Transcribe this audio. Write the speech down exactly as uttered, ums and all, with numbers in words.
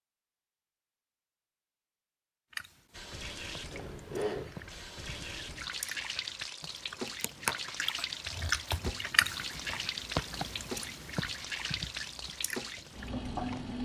(no speech)